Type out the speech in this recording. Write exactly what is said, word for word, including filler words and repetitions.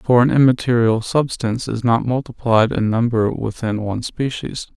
for an immaterial substance is not multiplied in number within one species.